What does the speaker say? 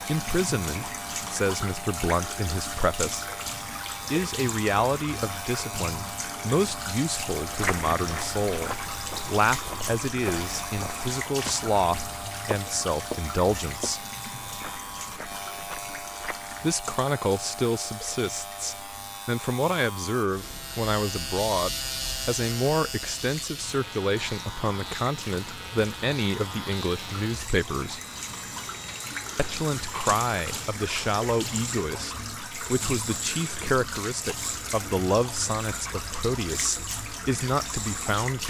Imprisonment, says Mr. Blunt in his preface, is a reality of discipline most useful to the modern soul, lapped as it is in physical sloth and self-indulgence. This chronicle still subsists, and from what I observed when I was abroad, has a more extensive circulation upon the continent than any of the English newspapers. The petulant cry of the shallow egoist, which was the chief characteristic of the love sonnets of Proteus, is not to be found